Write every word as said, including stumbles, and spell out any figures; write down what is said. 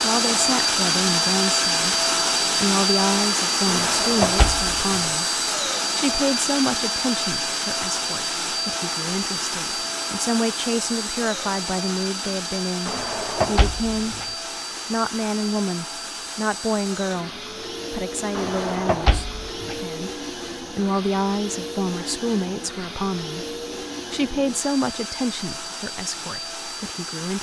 While they sat together in the grandstand, and while the eyes of former schoolmates were upon them, she paid so much attention to her escort that he grew interested, in some way chastened and purified by the mood they had been in. They became not man and woman, not boy and girl, but excited little animals. And, and while the eyes of former schoolmates were upon them, she paid so much attention to her escort that he grew interested.